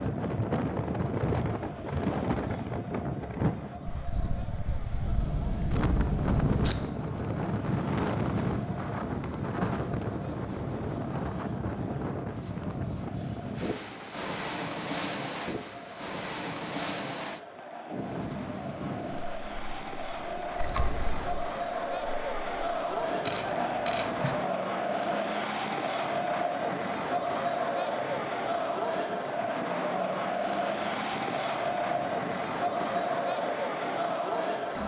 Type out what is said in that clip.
(no speech)